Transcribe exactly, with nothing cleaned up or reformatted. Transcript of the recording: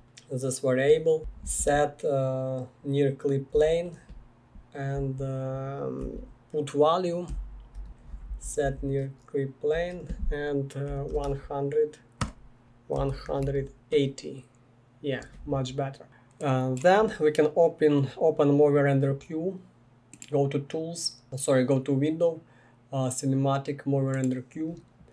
this variable, set uh, near clip plane, and um, put value, set near clip plane, and uh, one hundred, one hundred eighty. Yeah, much better. Uh, then we can open open Movie Render Queue, go to Tools, sorry, go to Window, uh, Cinematic Movie Render Queue,